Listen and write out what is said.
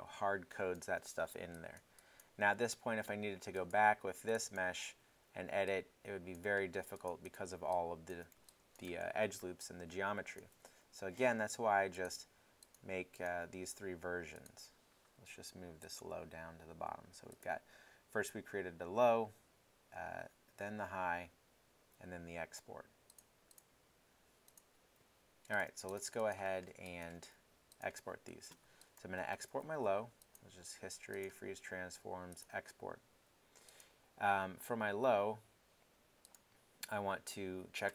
hard codes that stuff in there. Now at this point, if I needed to go back with this mesh and edit, it would be very difficult because of all of the edge loops and the geometry. So again, that's why I just make these 3 versions. Let's just move this low down to the bottom. So we've got, first we created the low, then the high, and then the export. Alright, so let's go ahead and export these. So I'm going to export my low, which is history, freeze transforms, export. For my low, I want to check